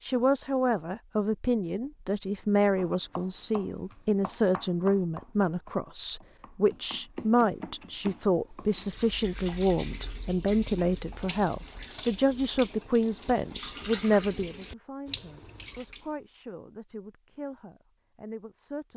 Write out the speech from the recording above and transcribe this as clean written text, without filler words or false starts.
She was, however, of opinion that if Mary was concealed in a certain room at Manor Cross, which might, she thought, be sufficiently warmed and ventilated for health, the judges of the Queen's Bench would never be able to find her. She was quite sure that he would kill her, and it would certainly